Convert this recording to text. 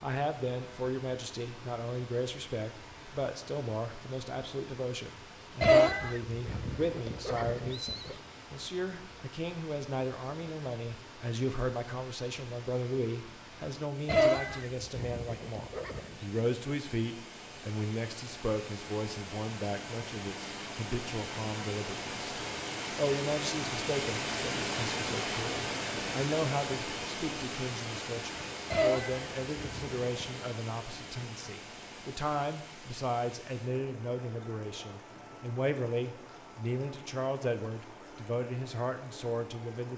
I have been, for your majesty, not only the greatest respect, but, still more, the most absolute devotion. And that, believe me, with me, sire, means something. Monsieur, a king who has neither army nor money, as you have heard my conversation with my brother Louis, has no means of acting against a man like Monk. He rose to his feet, and when next he spoke, his voice had won back much of its habitual calm deliberateness. "Oh, your majesty is mistaken," said Mousqueton coolly. "I know how to speak to kings in misfortune, afford them every consideration of an opposite tendency. The time, besides, admitted of no deliberation, and Waverley, kneeling to Charles Edward, devoted his heart and sword to the